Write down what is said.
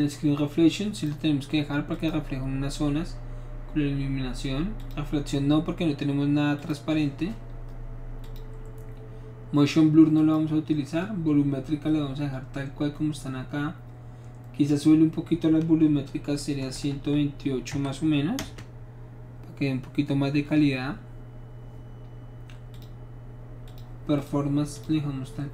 Screen Reflection si lo tenemos que dejar para que refleje unas zonas con la iluminación. Reflexión no, porque no tenemos nada transparente. Motion Blur no lo vamos a utilizar. Volumétrica le vamos a dejar tal cual como están acá. Quizás subirle un poquito las volumétricas, sería 128 más o menos, para que dé un poquito más de calidad. Performance le dejamos tal